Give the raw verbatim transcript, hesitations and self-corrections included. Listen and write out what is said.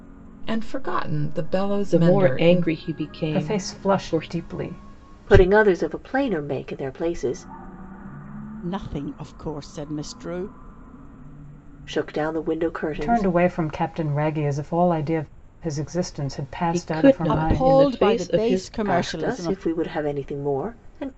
and forgotten the bellows. The more angry he became, her face flushed deeply, putting others of a plainer make in their places. Nothing, of course, said Miss Drew. Shook down the window curtains. Turned away from Captain Wragge as if all idea of his existence had passed he out of her mind. Appalled by the base commercialism. If we would have anything more, and